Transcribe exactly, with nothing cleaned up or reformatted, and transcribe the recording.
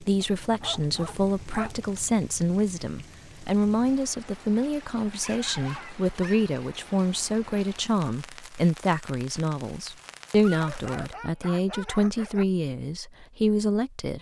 These reflections are full of practical sense and wisdom, and remind us of the familiar conversation with the reader which forms so great a charm in Thackeray's novels. Soon afterward, at the age of twenty-three years, he was elected